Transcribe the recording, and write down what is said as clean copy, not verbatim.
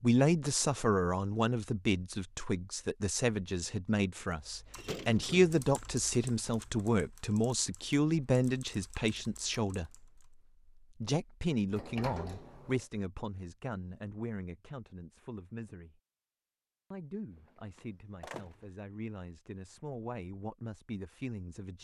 We laid the sufferer on one of the beds of twigs that the savages had made for us, and here the doctor set himself to work to more securely bandage his patient's shoulder. Jack Penny looking on, resting upon his gun and wearing a countenance full of misery. "I do," I said to myself as I realized in a small way what must be the feelings of a